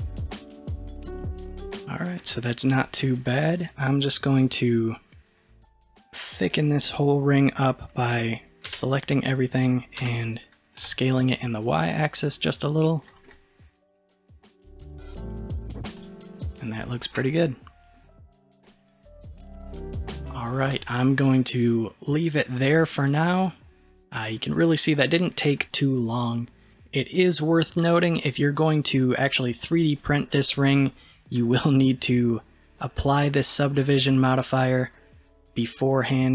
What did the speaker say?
Alright, so that's not too bad. I'm just going to thicken this whole ring up by selecting everything and scaling it in the Y-axis just a little. And that looks pretty good. Alright, I'm going to leave it there for now. You can really see that didn't take too long. It is worth noting, if you're going to actually 3D print this ring, you will need to apply this subdivision modifier beforehand